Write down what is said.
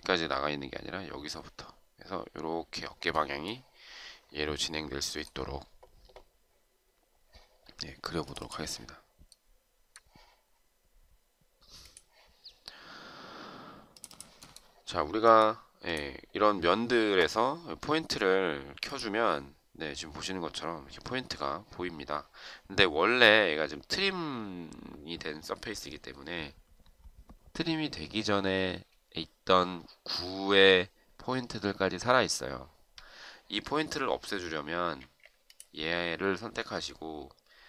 여기까지 나가 있는 게 아니라 여기서부터 해서 이렇게 어깨 방향이 얘로 진행될 수 있도록 그려보도록 하겠습니다. 자, 우리가 이런 면들에서 포인트를 켜주면 지금 보시는 것처럼 이렇게 포인트가 보입니다. 근데 원래 얘가 지금 트림이 된 서페이스이기 때문에 트림이 되기 전에 있던 구의 포인트들까지 살아있어요. 이 포인트를 없애주려면 얘를 선택하시고